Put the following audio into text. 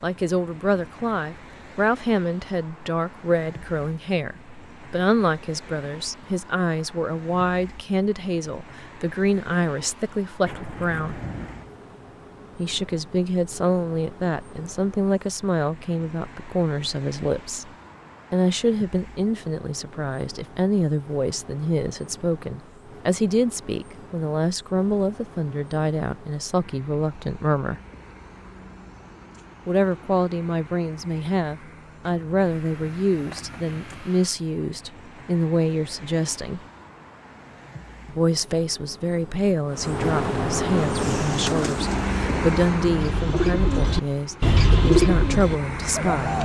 Like his older brother Clive, Ralph Hammond had dark red curling hair, but unlike his brothers, his eyes were a wide, candid hazel, the green iris thickly flecked with brown. He shook his big head sullenly at that, and something like a smile came about the corners of his lips. And I should have been infinitely surprised if any other voice than his had spoken, as he did speak when the last grumble of the thunder died out in a sulky, reluctant murmur. Whatever quality my brains may have, I'd rather they were used than misused in the way you're suggesting. The boy's face was very pale as he dropped his hands from his shoulders, but Dundee, from behind the portieres, was not troubling to spy.